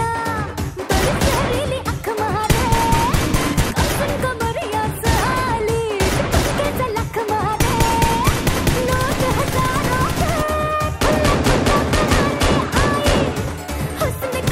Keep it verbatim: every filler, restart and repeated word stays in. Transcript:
(no speech)